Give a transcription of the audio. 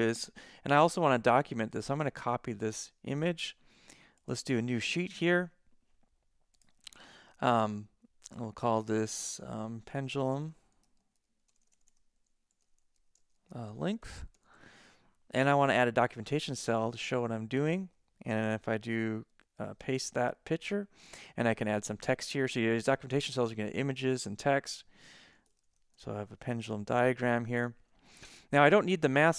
And I also want to document this. I'm going to copy this image. Let's do a new sheet here. We'll call this pendulum length. And I want to add a documentation cell to show what I'm doing. And if I do paste that picture, and I can add some text here. So you use documentation cells, you can get images and text. So I have a pendulum diagram here. Now I don't need the math